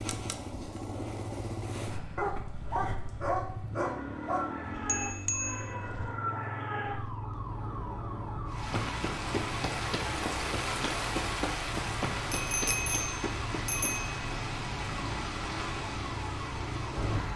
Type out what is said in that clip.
(no speech)